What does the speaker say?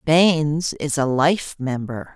Baines is a life member.